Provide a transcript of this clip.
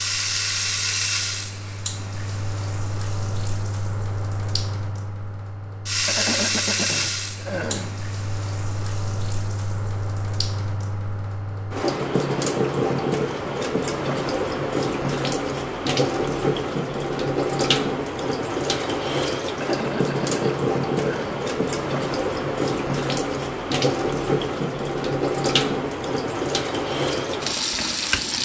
(no speech)